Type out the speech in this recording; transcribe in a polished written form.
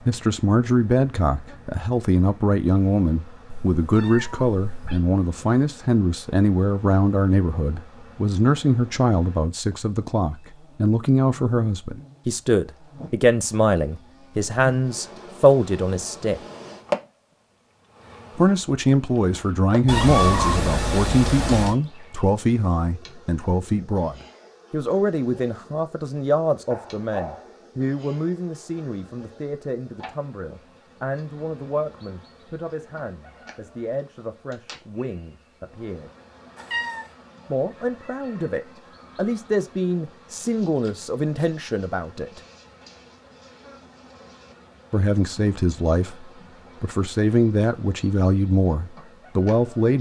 Mistress Marjorie Badcock, a healthy and upright young woman, with a good rich color and one of the finest hen roosts anywhere round our neighborhood, was nursing her child about 6 of the clock, and looking out for her husband. He stood, again smiling, his hands folded on his stick. The furnace which he employs for drying his molds is about 14 feet long, 12 feet high, and 12 feet broad. He was already within half a dozen yards of the men, who were moving the scenery from the theatre into the tumbril, and one of the workmen put up his hand as the edge of a fresh wing appeared. Well, I'm proud of it. At least there's been singleness of intention about it. For having saved his life, but for saving that which he valued more, the wealth laid